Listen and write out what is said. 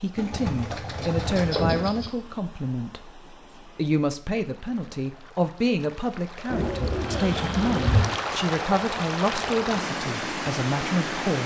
he continued in a tone of ironical compliment. "You must pay the penalty of being a public character." State of mind, she recovered her lost audacity as a matter of course.